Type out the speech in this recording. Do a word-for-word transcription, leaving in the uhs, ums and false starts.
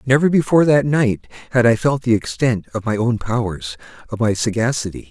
Never before that night had I felt the extent of my own powers, of my sagacity,